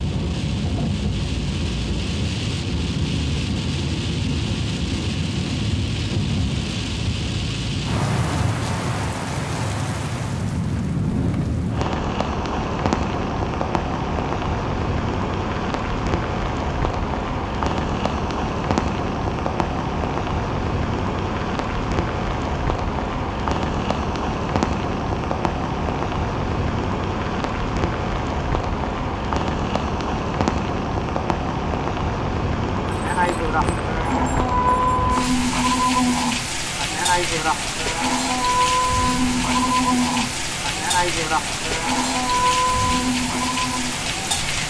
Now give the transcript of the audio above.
(no speech)